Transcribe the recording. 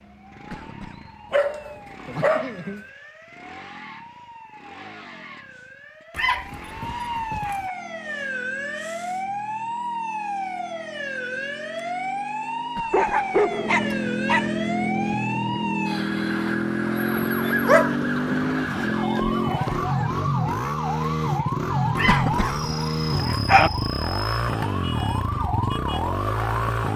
(no speech)